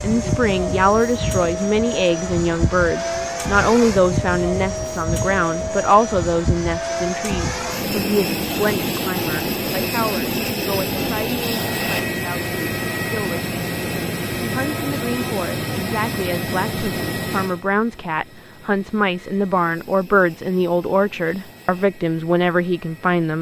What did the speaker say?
In spring, Yowler destroys many eggs and young birds, not only those found in nests on the ground, but also those in nests in trees, for he is a splendid climber. Like Howler, he goeth excitingly without food, still listening. He hunts in the green forest, exactly as Black Pussy, Farmer Brown's cat, hunts mice in the barn or birds in the old orchard, are victims whenever he can find them.